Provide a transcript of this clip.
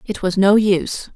It was no use.